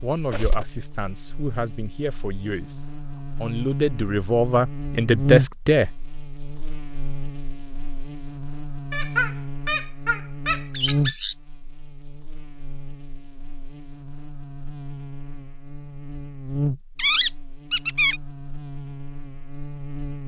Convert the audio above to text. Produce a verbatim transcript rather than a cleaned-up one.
One of your assistants, who has been here for years, unloaded the revolver in the desk there.